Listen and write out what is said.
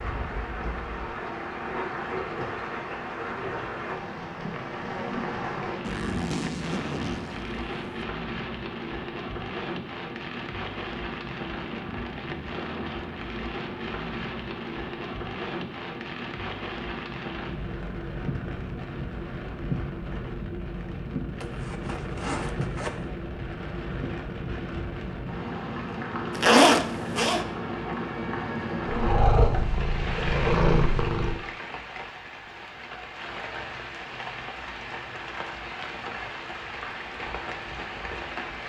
(no speech)